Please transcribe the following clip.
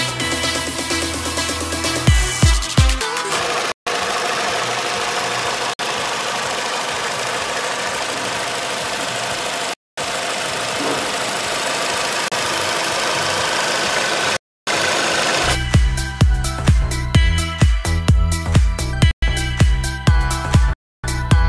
(no speech)